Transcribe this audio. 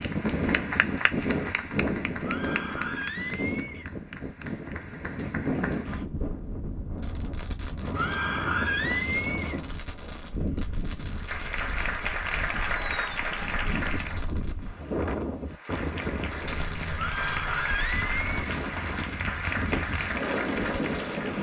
(no speech)